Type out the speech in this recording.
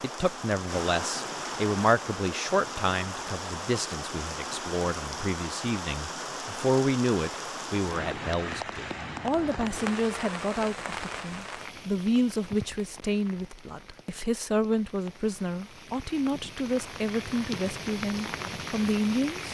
It took, nevertheless, a remarkably short time to cover the distance we had explored on the previous evening. Before we knew it, we were at Hell's Gate. All the passengers had got out of the train, the wheels of which were stained with blood. If his servant was a prisoner, ought he not to risk everything to rescue him from the Indians?